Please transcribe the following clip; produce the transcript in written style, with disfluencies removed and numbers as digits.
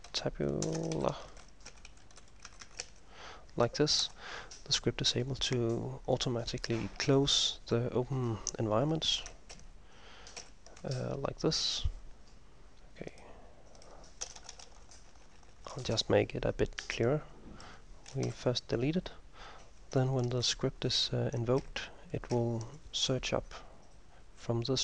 tabula like this. The script is able to automatically close the open environments like this. Okay, I'll just make it a bit clearer. We first delete it, then when the script is invoked, it will search up from this